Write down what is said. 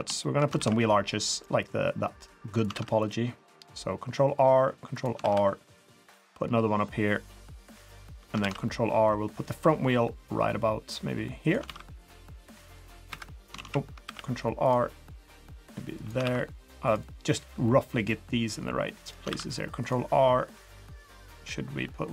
we're going to put some wheel arches like that good topology. So Control R, put another one up here, and then Control R, we'll put the front wheel right about maybe here. Oh, Control R, maybe there. Just roughly get these in the right places here. Control R, should we put